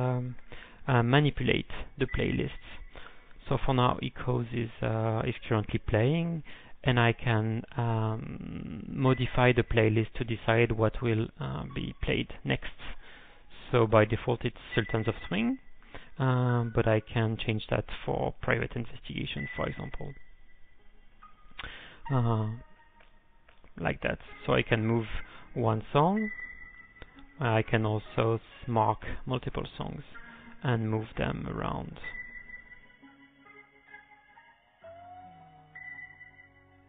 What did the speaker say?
manipulate the playlists. So for now, Echoes is currently playing, and I can modify the playlist to decide what will be played next. So by default, it's Sultans of Swing, but I can change that for Private Investigation, for example, like that. So I can move one song. I can also mark multiple songs and move them around.